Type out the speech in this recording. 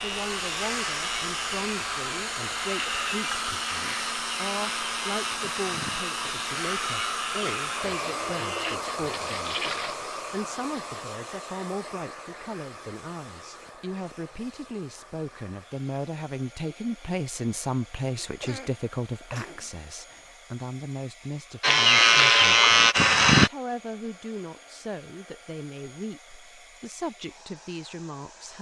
The Wonga Wonga and Bronzewing and great fruit pigeons are, like the bald toads of Jamaica, all favourite birds with sport days. And some of the birds are far more brightly coloured than ours. You have repeatedly spoken of the murder having taken place in some place which is difficult of access, and under most mystifying circumstances, however, who do not sow that they may reap. The subject of these remarks